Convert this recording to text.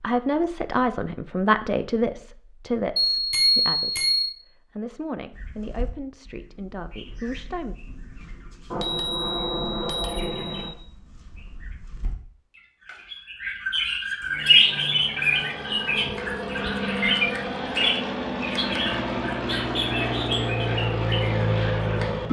I have never set eyes on him from that day to this, he added. And this morning, in the open street in Derby, whom should I meet?